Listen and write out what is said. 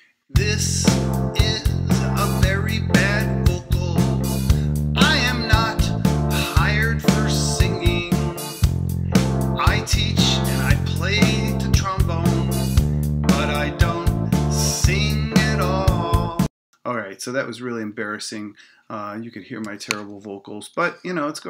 This is a very bad vocal. I am not hired for singing. I teach and I play the trombone, but I don't sing at all. Alright, so that was really embarrassing. You could hear my terrible vocals, but you know, it's going